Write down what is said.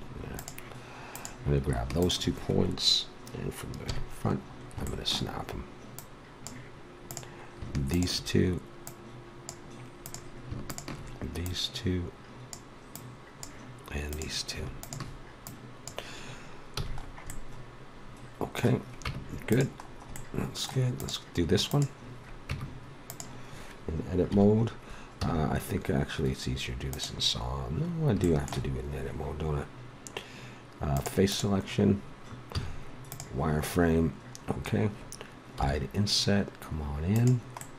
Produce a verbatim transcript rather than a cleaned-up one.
Yeah. I'm going to grab those two points, and from the front, I'm going to snap them. These two, these two, and these two. Okay, good. That's good. Let's do this one in edit mode. Uh, I think actually it's easier to do this in saw. No, I do have to do it in edit mode, don't I? Uh, face selection, wireframe. Okay, I D inset. Come on in.